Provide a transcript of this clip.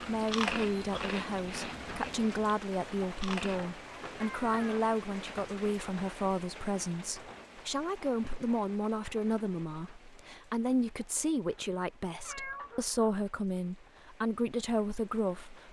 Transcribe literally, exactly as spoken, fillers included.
Mary hurried out of the house, catching gladly at the open door, and crying aloud when she got away from her father's presence. "Shall I go and put them on one after another, Mamma? And then you could see which you like best." I saw her come in, and greeted her with a gruff